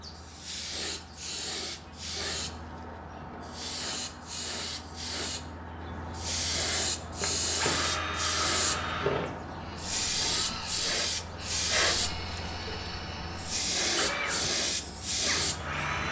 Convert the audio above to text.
(no speech)